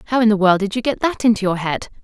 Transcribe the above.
How in the world did you get that into your head?